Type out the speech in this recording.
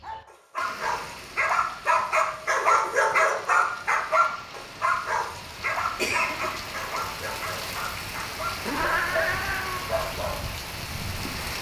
(no speech)